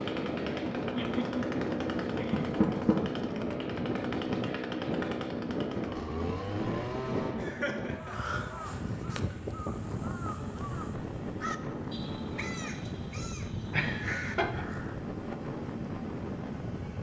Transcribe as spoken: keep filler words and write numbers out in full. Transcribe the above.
(no speech)